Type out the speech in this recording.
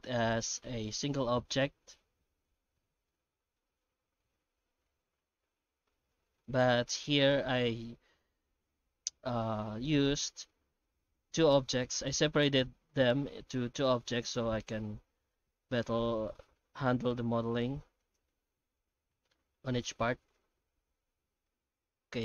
as a single object, but here I used two objects. I separated them to two objects so I can better handle the modeling on each part.